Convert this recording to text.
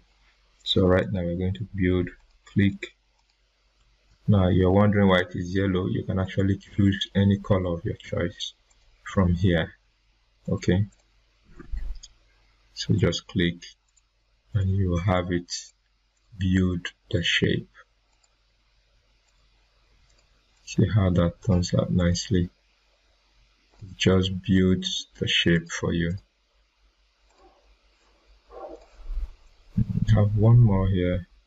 So right now we're going to build, click. Now you're wondering why it is yellow. You can actually choose any color of your choice from here. Okay, so just click and you will have it build the shape. See how that turns out nicely. It just builds the shape for you. I have one more here.